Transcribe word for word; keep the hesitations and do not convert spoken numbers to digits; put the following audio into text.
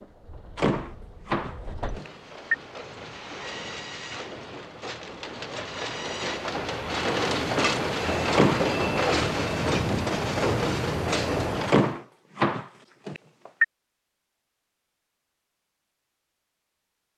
(no speech)